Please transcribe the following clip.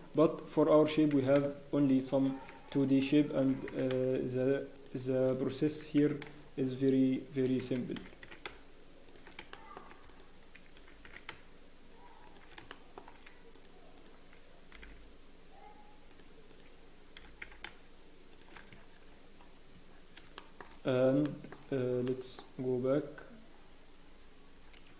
but for our shape we have only some 2D shape, and the process here is very simple. And let's go back.